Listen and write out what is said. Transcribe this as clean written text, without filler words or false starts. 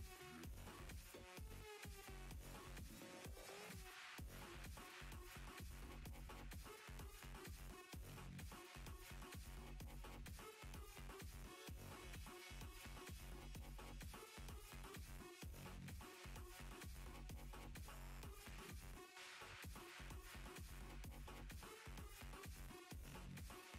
(no speech)